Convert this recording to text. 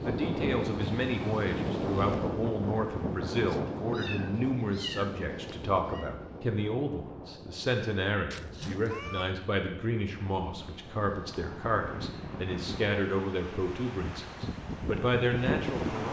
The details of his many voyages throughout the whole north of Brazil afforded him numerous subjects to talk about. Can the old ones, the centenarians, be recognized by the greenish moss which carpets their carcass and is scattered over their protuberances, but by their natural ferocity?